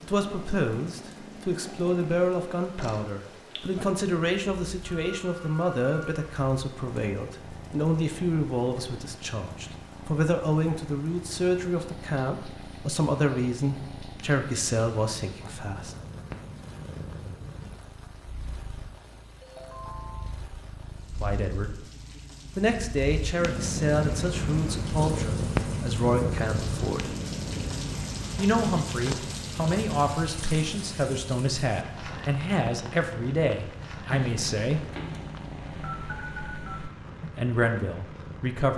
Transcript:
It was proposed to explore the barrel of gunpowder, but in consideration of the situation of the mother, better counsel prevailed, and only a few revolvers were discharged. For whether owing to the rude surgery of the camp or some other reason, Cherokee's cell was sinking fast. White Edward. The next day, Cherokee sailed at such routes of culture as Royal can't afford. You know, Humphrey, how many offers Patience Heatherstone has had, and has every day, I may say. And Grenville, recovered